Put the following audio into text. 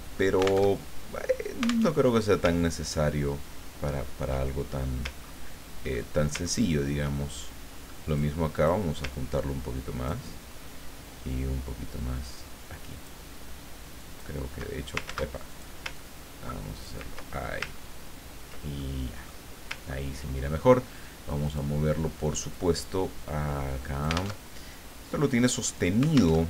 pero no creo que sea tan necesario para algo tan sencillo, digamos. Lo mismo acá, vamos a juntarlo un poquito más y un poquito más aquí. Creo que de hecho, vamos a hacerlo ahí y ahí se mira mejor. Vamos a moverlo, por supuesto, acá. Esto lo tiene sostenido